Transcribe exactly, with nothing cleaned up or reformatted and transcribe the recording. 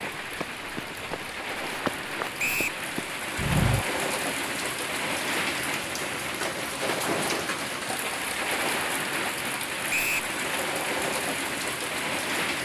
(no speech)